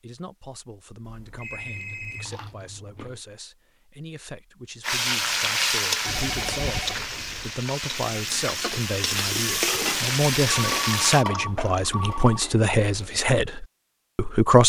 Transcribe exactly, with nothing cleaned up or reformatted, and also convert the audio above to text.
It is not possible for the mind to comprehend, except by a slow process, any effect which is produced by a story repeated so often that the multiplier itself conveys an idea, no more definite than the savage implies when he points to the hairs of his head, who cross